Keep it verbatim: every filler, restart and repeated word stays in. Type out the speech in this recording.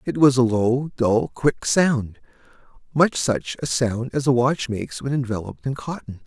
It was a low, dull, quick sound, much such a sound as a watch makes when enveloped in cotton.